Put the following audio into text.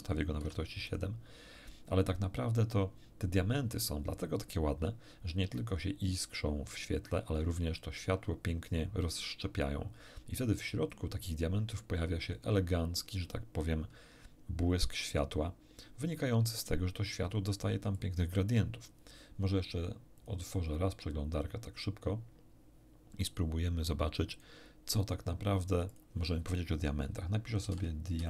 stawię go na wartości 7, ale tak naprawdę to te diamenty są dlatego takie ładne, że nie tylko się iskrzą w świetle, ale również to światło pięknie rozszczepiają. I wtedy w środku takich diamentów pojawia się elegancki, że tak powiem, błysk światła, wynikający z tego, że to światło dostaje tam pięknych gradientów. Może jeszcze otworzę raz przeglądarkę tak szybko i spróbujemy zobaczyć, co tak naprawdę możemy powiedzieć o diamentach. Napiszę sobie diament.